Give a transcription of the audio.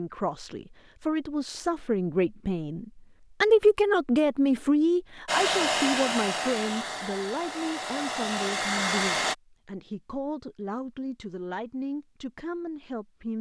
crossly, for it was suffering great pain. "And if you cannot get me free, I shall see what my friends, the lightning and thunder, can do." And he called loudly to the lightning to come and help him